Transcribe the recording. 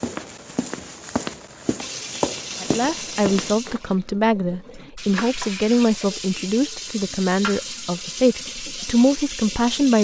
At last I resolved to come to Baghdad, in hopes of getting myself introduced to the commander of the faithful, to move his compassion by